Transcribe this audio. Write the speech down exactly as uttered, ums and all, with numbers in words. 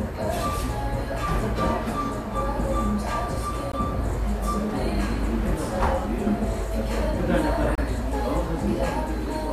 (no speech)